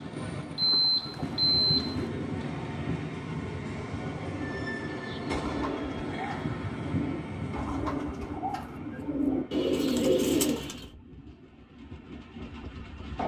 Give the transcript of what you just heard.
(no speech)